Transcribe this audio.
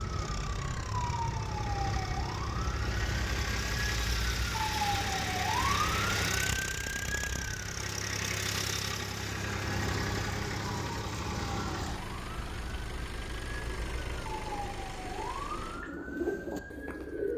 (no speech)